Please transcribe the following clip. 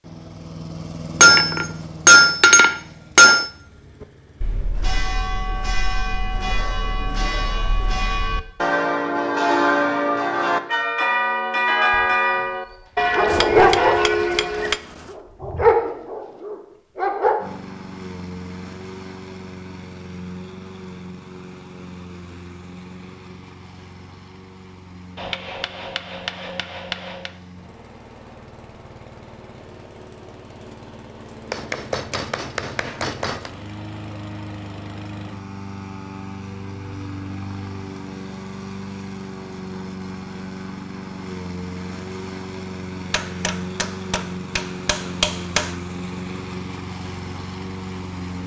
(no speech)